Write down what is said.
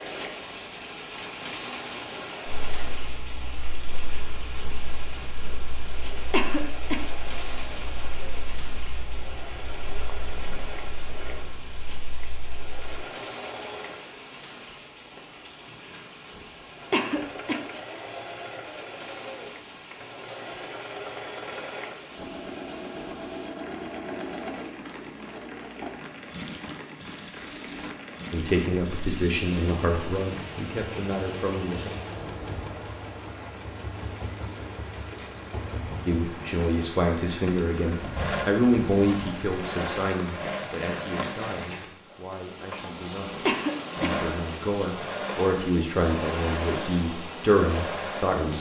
And taking up a position on the hearth rug, he kept the matter from himself. He Julius wagged his finger again. I really believe he killed Sir Simon, but as he was dying, why, I shouldn't know. Or if he was trying to learn what he, Durham, thought he was